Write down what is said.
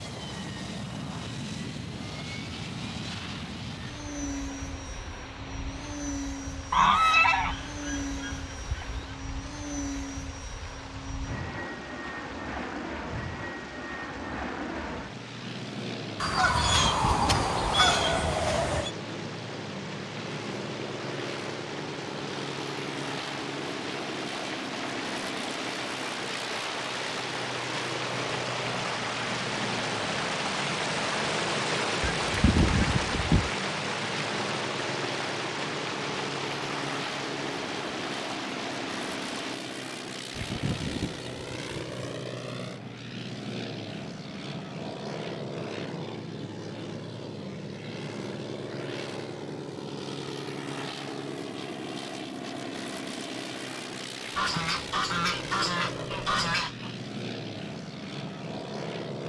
(no speech)